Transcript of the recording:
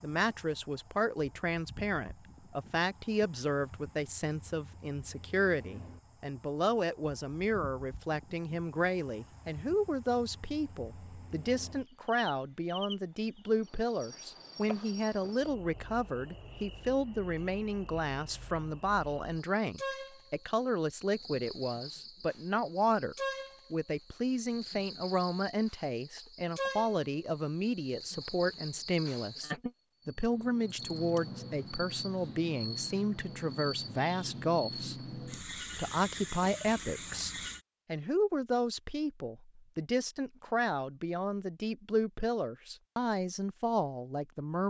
The mattress was partly transparent, a fact he observed with a sense of insecurity, and below it was a mirror reflecting him grayly. And who were those people, the distant crowd beyond the deep blue pillars? When he had a little recovered, he filled the remaining glass from the bottle and drank. A colorless liquid it was, but not water, with a pleasing faint aroma and taste, and a quality of immediate support and stimulus. The pilgrimage towards a personal being seemed to traverse vast gulfs, to occupy epochs. And who were those people, the distant crowd beyond the deep blue pillars? Rise and fall like the murmur